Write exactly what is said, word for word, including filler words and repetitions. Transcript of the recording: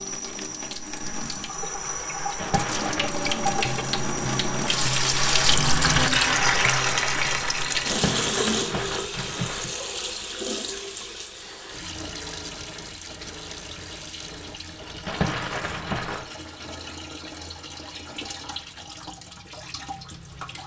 (no speech)